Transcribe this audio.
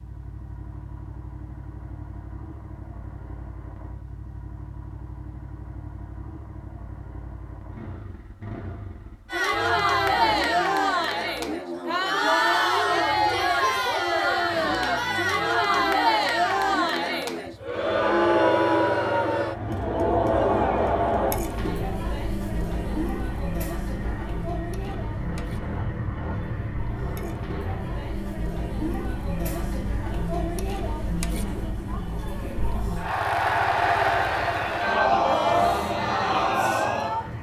(no speech)